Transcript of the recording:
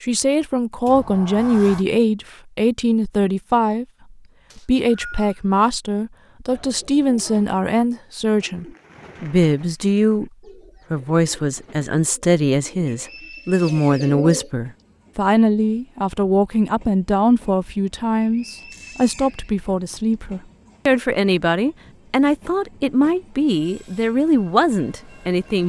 She sailed from Cork on January 8, 1835. B.H. Peck, Master. Dr. Stevenson, R.N., Surgeon. Bibbs, do you... Her voice was as unsteady as his, little more than a whisper. Finally, after walking up and down for a few times, I stopped before the sleeper. For anybody, and I thought it might be there really wasn't anything